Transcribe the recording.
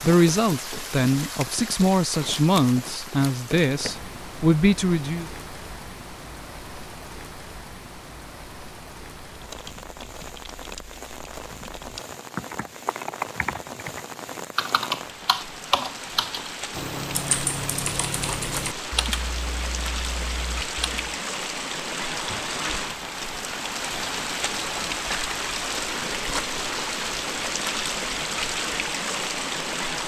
The result, then, of 6 more such months as this would be to reduce